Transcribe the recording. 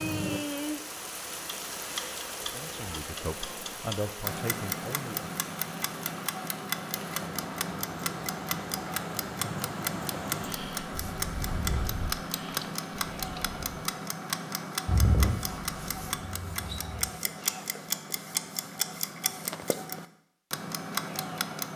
Somebody to cope, and of partaking only.